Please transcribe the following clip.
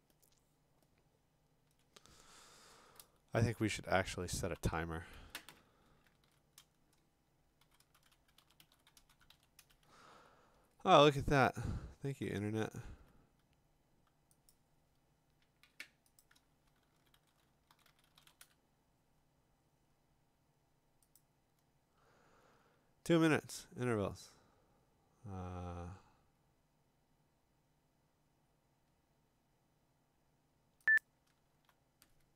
I think we should actually set a timer. Oh, look at that. Thank you, Internet. Two minutes intervals.